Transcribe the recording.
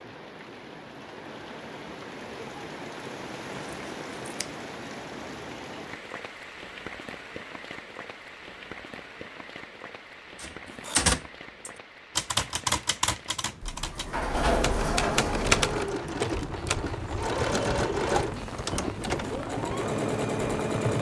(no speech)